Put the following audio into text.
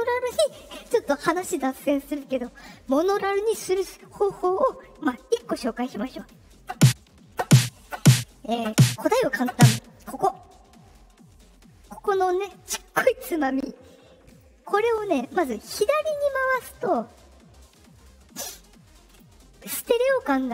ちょっと話脱線するけど、モノラルにする方法を、1個紹介しましょう。答えは簡単。ここのね、ちっこいつまみ。これをね、まず左に回すと、ステレオ感が